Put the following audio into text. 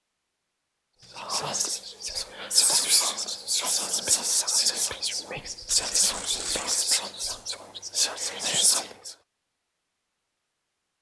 (no speech)